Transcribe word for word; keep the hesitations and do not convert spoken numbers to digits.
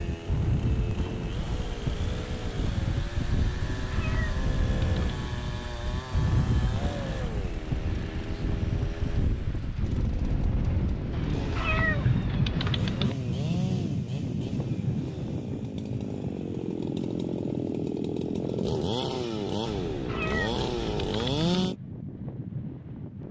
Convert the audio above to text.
(no speech)